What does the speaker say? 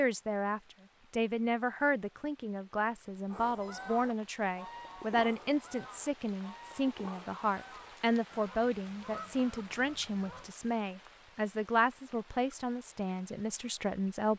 years thereafter David never heard the clinking of glasses and bottles borne on a tray without an instant sickening sinking of the heart, and the foreboding that seemed to drench him with dismay as the glasses were placed on the stands at Mr. Stretton's elbow.